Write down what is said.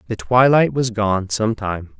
The twilight was gone some time,